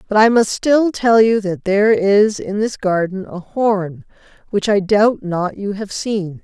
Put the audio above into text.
But I must still tell you that there is in this garden a horn, which I doubt not you have seen.